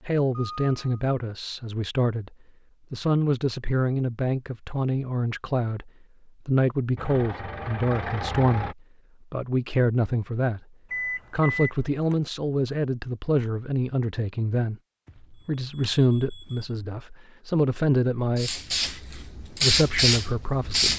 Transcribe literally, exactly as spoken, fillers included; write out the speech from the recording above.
Hail was dancing about us as we started. The sun was disappearing in a bank of tawny orange cloud. The night would be cold and dark and stormy, but we cared nothing for that. Conflict with the elements always added to the pleasure of any undertaking then. Resumed Missus Duff, somewhat offended at my reception of her prophecy.